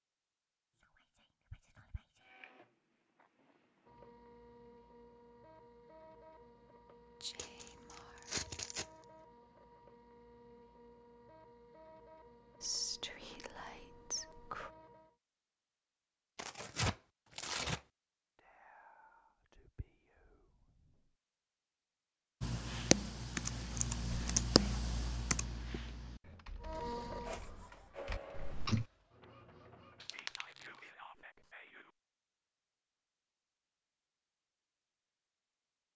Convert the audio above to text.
Streetlights. Dare to be you.